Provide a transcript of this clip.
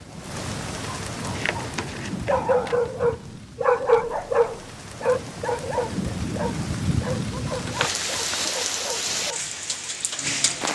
(no speech)